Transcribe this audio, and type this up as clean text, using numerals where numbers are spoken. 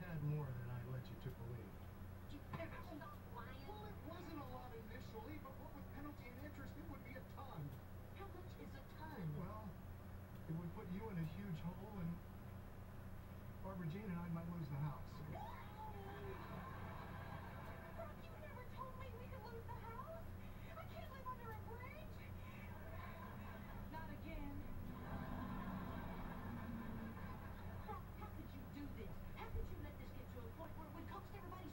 Had more than I let you to believe. You cannot lie. Well, it wasn't a lot initially, but what with penalty and interest, it would be a ton. How much is a ton? Well, it would put you in a huge hole, and Barbara Jean and I might lose the house. Brock, you never told me we could lose the house. I can't live under a bridge. Not again. Brock, how could you do this? How could you let this get to a point where it would cost everybody